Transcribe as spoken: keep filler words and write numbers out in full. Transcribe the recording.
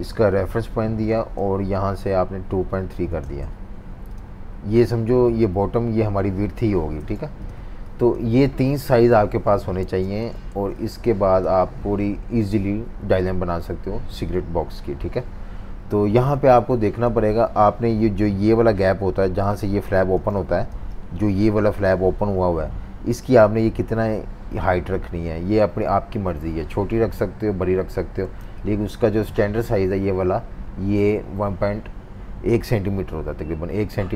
इसका reference point दिया और यहाँ से आपने टू पॉइंट थ्री कर दिया। ये समझो ये बॉटम ये हमारी विड्थ ही होगी, ठीक है। तो ये तीन साइज़ आपके पास होने चाहिए और इसके बाद आप पूरी इजीली डायग्राम बना सकते हो सीक्रेट बॉक्स की, ठीक है। तो यहाँ पे आपको देखना पड़ेगा, आपने ये जो ये वाला गैप होता है जहाँ से ये फ्लैप ओपन होता है, जो ये वाला फ्लैप ओपन हुआ हुआ है, इसकी आपने ये कितना हाइट रखनी है ये अपनी आपकी मर्ज़ी है। छोटी रख सकते हो, बड़ी रख सकते हो, लेकिन उसका जो स्टैंडर्ड साइज़ है ये वाला ये वन पॉइंट एक सेंटीमीटर होता है, तकरीबन एक सेंटी